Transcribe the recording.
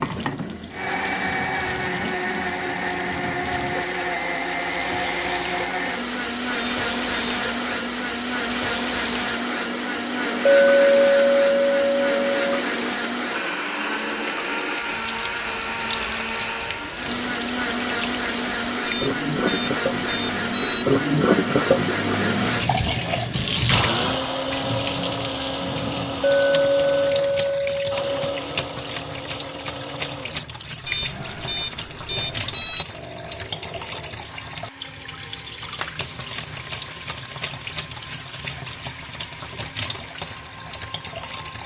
(no speech)